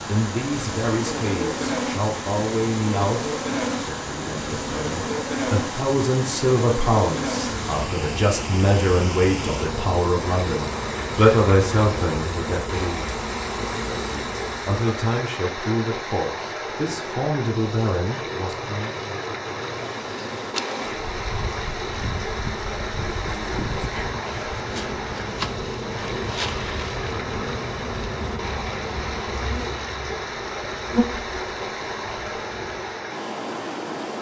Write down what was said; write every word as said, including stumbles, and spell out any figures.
In these various caves shalt thou weigh me out, said the relentless Ren, a thousand silver pounds, after the just measure and weight of the Tower of London. Flatter thyself then with that belief, said the Jesuit, until time shall prove it false. This formidable baron was Count